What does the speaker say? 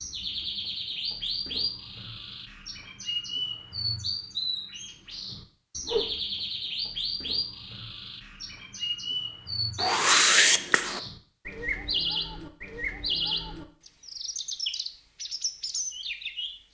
(no speech)